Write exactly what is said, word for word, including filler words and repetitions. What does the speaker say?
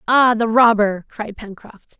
"Ah, the robber!" cried Pencroft.